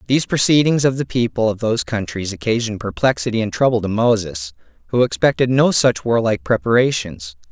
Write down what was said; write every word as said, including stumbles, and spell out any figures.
These proceedings of the people of those countries occasioned perplexity and trouble to Moses, who expected no such warlike preparations.